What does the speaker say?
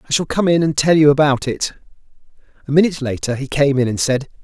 I shall come in and tell you about it." A minute later he came in and said,